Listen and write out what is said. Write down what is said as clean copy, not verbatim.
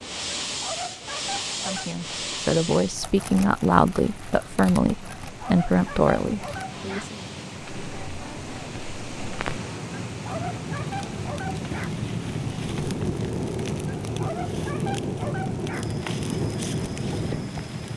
"Come here," said a voice, speaking not loudly, but firmly and peremptorily.